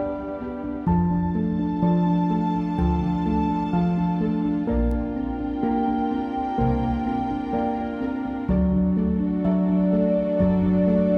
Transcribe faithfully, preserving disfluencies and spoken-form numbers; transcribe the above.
(no speech)